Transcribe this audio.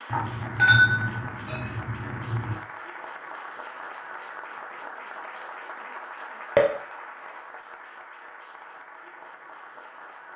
(no speech)